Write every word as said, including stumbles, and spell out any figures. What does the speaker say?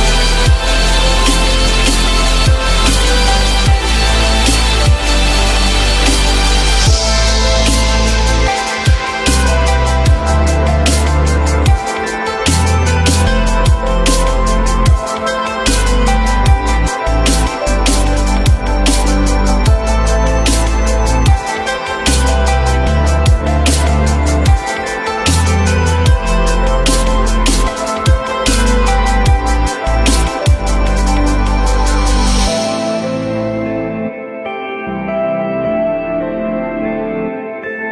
(no speech)